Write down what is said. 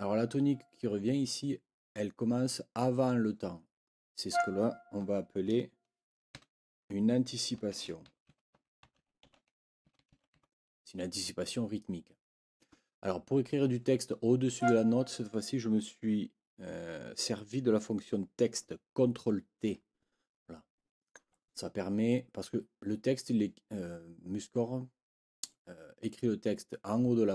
Alors la tonique qui revient ici, elle commence avant le temps. C'est ce que là, on va appeler une anticipation. C'est une anticipation rythmique. Alors pour écrire du texte au-dessus de la note, cette fois-ci, je me suis servi de la fonction texte CTRL-T. Voilà. Ça permet, parce que le texte, Muscore écrit le texte en haut de la